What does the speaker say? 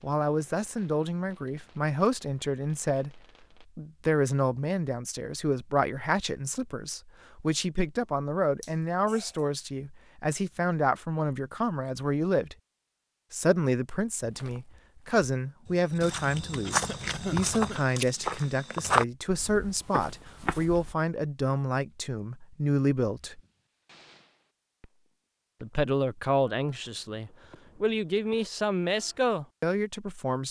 While I was thus indulging my grief, my host entered and said, "There is an old man downstairs who has brought your hatchet and slippers, which he picked up on the road, and now restores to you, as he found out from one of your comrades where you lived." Suddenly the prince said to me, "Cousin, we have no time to lose. Be so kind as to conduct this lady to a certain spot, where you will find a dome-like tomb, newly built." The peddler called anxiously, "Will you give me some mescal?" Failure to perform